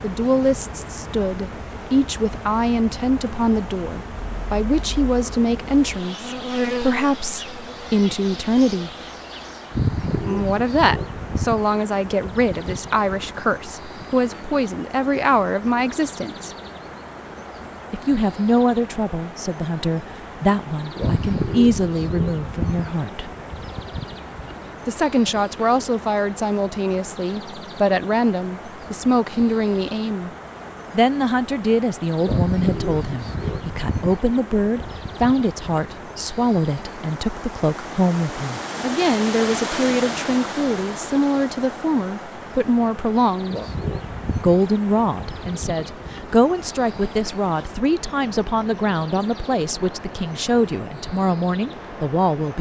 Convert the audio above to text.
The duelists stood, each with eye intent upon the door, by which he was to make entrance, perhaps into eternity. "What of that, so long as I get rid of this Irish curse, who has poisoned every hour of my existence?" "If you have no other trouble," said the hunter, "that one I can easily remove from your heart." The second shots were also fired simultaneously, but at random, the smoke hindering the aim. Then the hunter did as the old woman had told him. He cut open the bird, found its heart, swallowed it, and took the cloak home with him. Again there was a period of tranquility similar to the former, but more prolonged. Golden Rod, and said, "Go and strike with this rod 3 times upon the ground on the place which the king showed you, and tomorrow morning the wall will